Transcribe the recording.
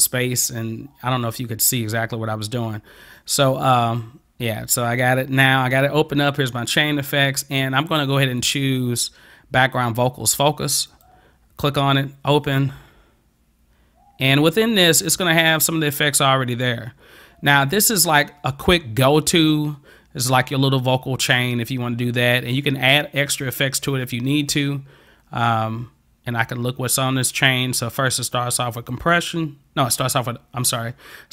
space, and I don't know if you could see exactly what I was doing. So yeah, so I got it now. I got it open up. Here's my chain effects, and I'm going to go ahead and choose background vocals focus. Click on it, open, and within this, it's going to have some of the effects already there. Now, this is like a quick go-to. It's like your little vocal chain if you want to do that, and you can add extra effects to it if you need to. And I can look what's on this chain. So first it starts off with compression. No, it starts off with, I'm sorry.